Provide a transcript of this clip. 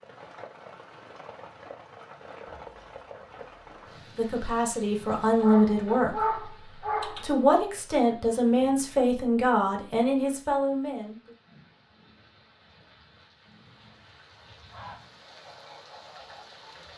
The capacity for unlimited work. To what extent does a man's faith in God and in his fellow men